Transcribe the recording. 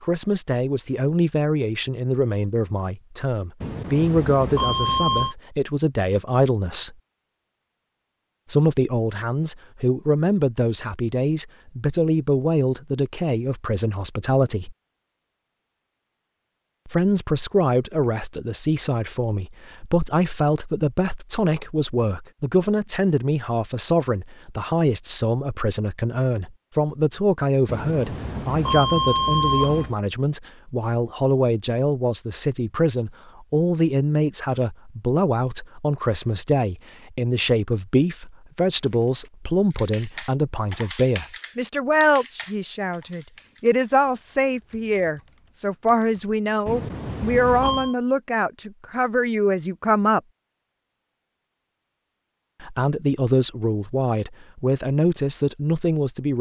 Christmas Day was the only variation in the remainder of my term. Being regarded as a Sabbath, it was a day of idleness. Some of the old hands, who remembered those happy days, bitterly bewailed the decay of prison hospitality. Friends prescribed a rest at the seaside for me, but I felt that the best tonic was work. The governor tendered me half a sovereign, the highest sum a prisoner can earn. From the talk I overheard, I gathered that under the old management, while Holloway Jail was the city prison, all the inmates had a blowout on Christmas Day, in the shape of beef, vegetables, plum pudding, and a pint of beer. "Mr. Welch," he shouted, "it is all safe here. So far as we know, we are all on the lookout to cover you as you come up." And the others ruled wide, with a notice that nothing was to be